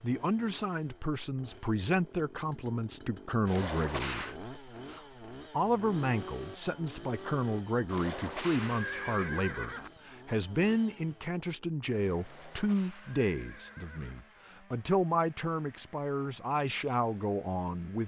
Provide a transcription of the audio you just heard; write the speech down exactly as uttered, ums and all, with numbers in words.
The undersigned persons present their compliments to Colonel Gregory. Oliver Mankell, sentenced by Colonel Gregory to three months' hard labor, has been in Canterstone jail two days of me. Until my term expires, I shall go on with